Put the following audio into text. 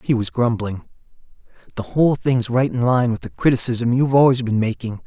he was grumbling. "The whole thing's right in line with the criticism you've always been making.